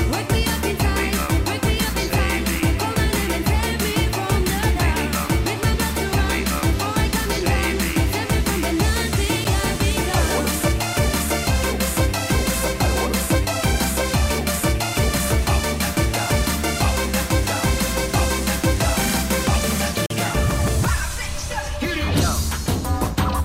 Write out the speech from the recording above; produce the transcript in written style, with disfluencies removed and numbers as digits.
(no speech)